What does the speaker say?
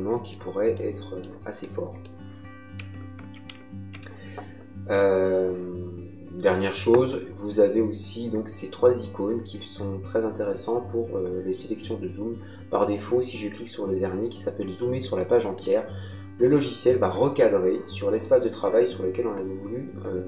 qui pourrait être assez fort. Dernière chose, vous avez aussi donc ces 3 icônes qui sont très intéressants pour les sélections de zoom. Par défaut, si je clique sur le dernier qui s'appelle zoomer sur la page entière, le logiciel va recadrer sur l'espace de travail sur lequel on avait voulu